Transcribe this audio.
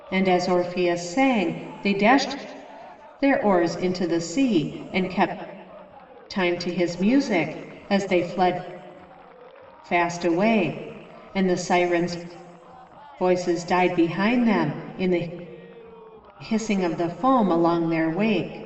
And as Orpheus sang, they dashed their oars into the sea, and kept time to his music, as they fled fast away. And the sirens' voices died behind them, in the hissing of the foam along their wake.